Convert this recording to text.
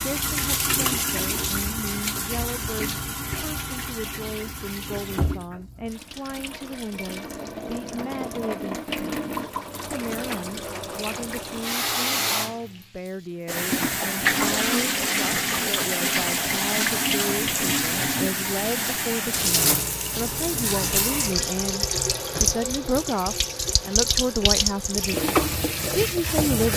Kirsten has begun so, yellow birds burst into a joyous and golden song, and flying to the window, beat madly against the pane. To Marianne, walking between all bare deers and flowers struck courtyard by crowds of curious people, was led before the king. I'm afraid you won't believe me, Anne. He suddenly broke off and looked toward the White House in the distance. Didn't you say you lived